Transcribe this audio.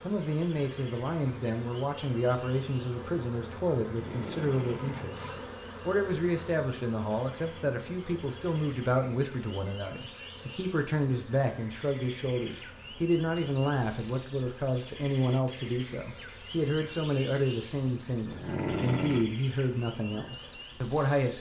Some of the inmates of the Lion's Den were watching the operations of the prisoner's toilet with considerable interest. Order was re-established in the hall, except that a few people still moved about and whispered to one another. The keeper turned his back and shrugged his shoulders. He did not even laugh at what would have caused anyone else to do so. He had heard so many utter the same things. Indeed, he heard nothing else. Of what I had